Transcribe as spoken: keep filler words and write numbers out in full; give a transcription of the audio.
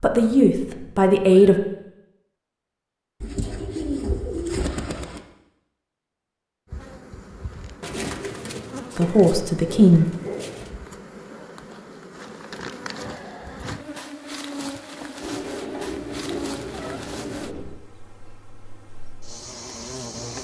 But the youth, by the aid of the horse to the king.